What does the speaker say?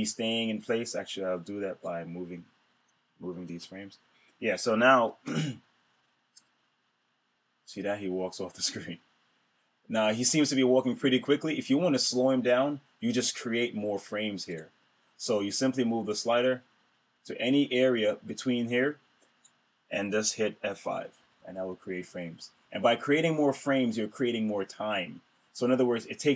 staying in place. Actually, I'll do that by moving these frames. Yeah, so now see that he walks off the screen. Now he seems to be walking pretty quickly. If you want to slow him down, you just create more frames here. So you simply move the slider to any area between here and just hit F5, and that will create frames. And by creating more frames, you're creating more time. So in other words, it takes